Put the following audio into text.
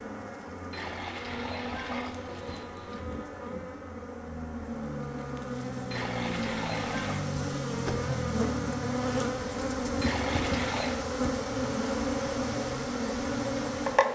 (no speech)